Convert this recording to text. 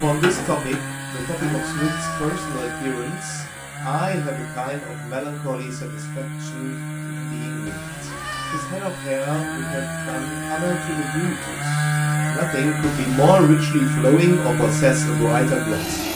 From this topic, the topic of Smith's personal appearance, I have a kind of melancholy satisfaction in being licked. His head of hair would have done honor to the Brutus. Nothing could be more richly flowing or possess a brighter gloss.